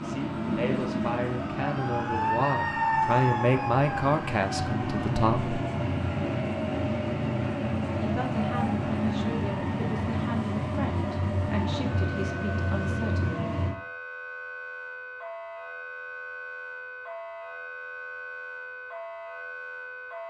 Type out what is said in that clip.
See, Naval's firing a cannon over the water, trying to make my carcass come to the top. He felt a hand on his shoulder. It was the hand of a friend, and shifted his feet uncertainly.